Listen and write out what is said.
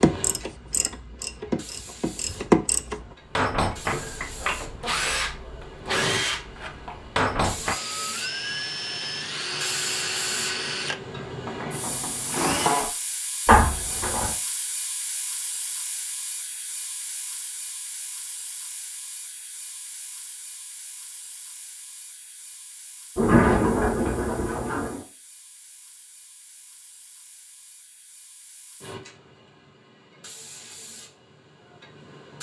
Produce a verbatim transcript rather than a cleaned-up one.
(no speech)